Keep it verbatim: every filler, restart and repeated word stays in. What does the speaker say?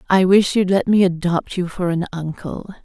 I wish you'd let me adopt you for an uncle.